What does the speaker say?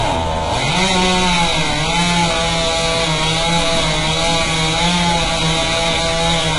(no speech)